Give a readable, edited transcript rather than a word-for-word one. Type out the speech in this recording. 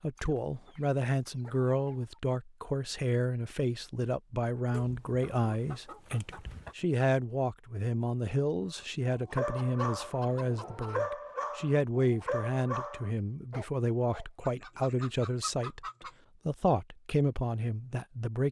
A tall, rather handsome girl with dark, coarse hair and a face lit up by round, gray eyes entered. She had walked with him on the hills. She had accompanied him as far as the Burg. She had waved her hand to him before they walked quite out of each other's sight. The thought came upon him that the break